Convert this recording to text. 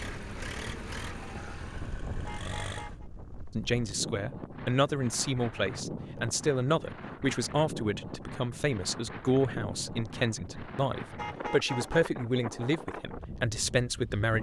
St James's Square, another in Seymour Place, and still another, which was afterward to become famous as Gore House in Kensington Live, but she was perfectly willing to live with him and dispense with the marriage